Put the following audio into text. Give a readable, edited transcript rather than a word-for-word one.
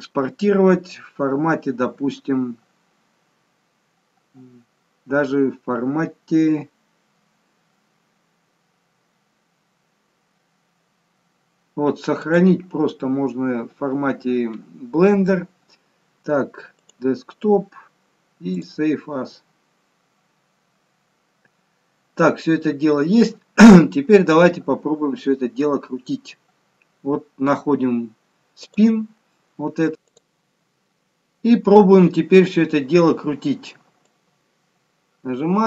экспортировать в формате, допустим, даже в формате вот сохранить просто можно в формате Blender. Так, десктоп и Save As. Так, все это дело есть. Теперь давайте попробуем все это дело крутить. Вот находим спин, вот это. И пробуем теперь все это дело крутить. Нажимаем.